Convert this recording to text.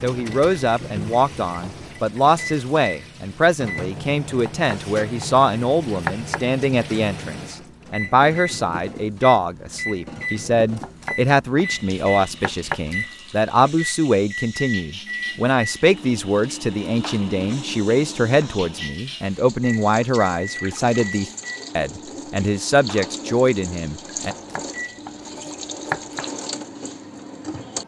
So he rose up and walked on, but lost his way, and presently came to a tent where he saw an old woman standing at the entrance, and by her side a dog asleep. He said, "It hath reached me, O auspicious king," that Abu Suwaid continued. "When I spake these words to the ancient dame, she raised her head towards me, and opening wide her eyes, recited these head, and his subjects joyed in him, and